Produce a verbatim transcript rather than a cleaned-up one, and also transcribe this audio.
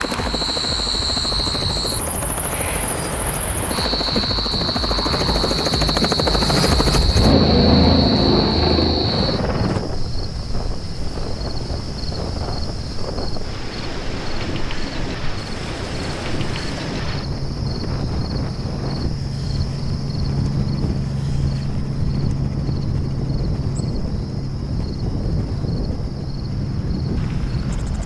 (no speech)